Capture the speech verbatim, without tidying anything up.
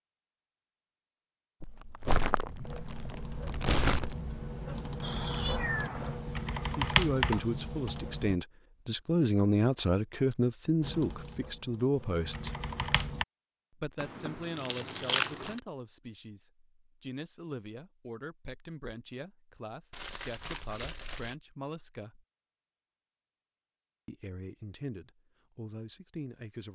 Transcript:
It flew open to its fullest extent, disclosing on the outside a curtain of thin silk fixed to the doorposts. But that's simply an olive shell of the tent olive species. Genus Olivia, order Pectembranchia, class Gastropoda, branch Mollusca. The area intended, although sixteen acres of